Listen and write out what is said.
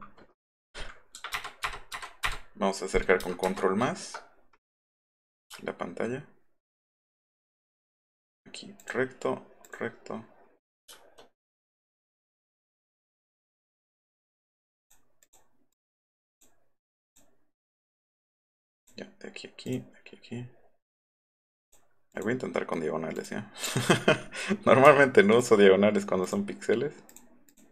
Vamos a acercar con control más la pantalla. Aquí, recto, recto. Ya, de aquí a aquí, de aquí a aquí. Voy a intentar con diagonales, ¿ya? Normalmente no uso diagonales cuando son píxeles.